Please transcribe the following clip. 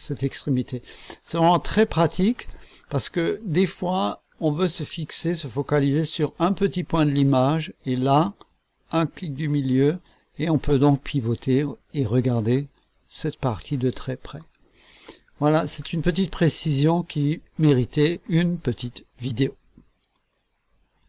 cette extrémité. C'est vraiment très pratique parce que des fois, on veut se fixer, se focaliser sur un petit point de l'image et là, un clic du milieu et on peut donc pivoter et regarder cette partie de très près. Voilà, c'est une petite précision qui méritait une petite vidéo.